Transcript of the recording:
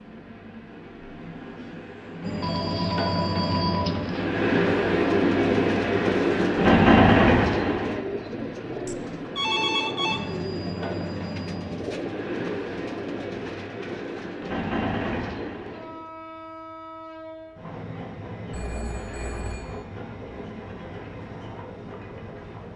(no speech)